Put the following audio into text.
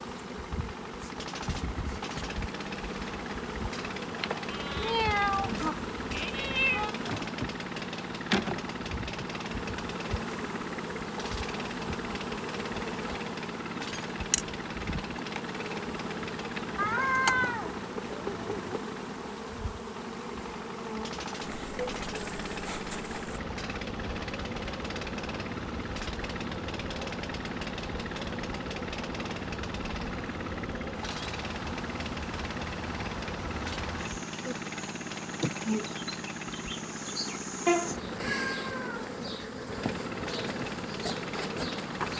(no speech)